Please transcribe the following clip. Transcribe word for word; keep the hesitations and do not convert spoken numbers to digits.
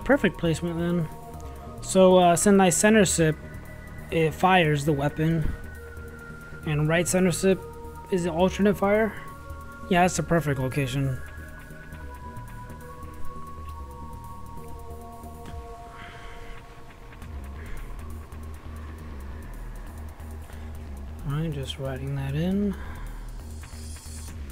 Perfect placement then. So uh, send I center sip, it fires the weapon, and right center sip is the alternate fire. Yeah, that's the perfect location. Alright, just writing that in.